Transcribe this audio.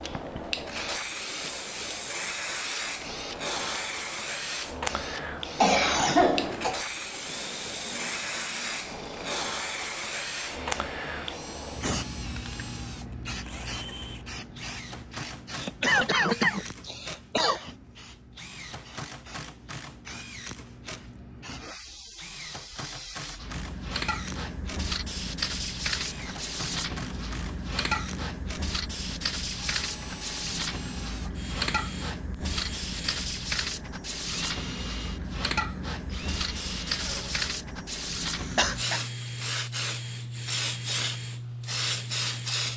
(no speech)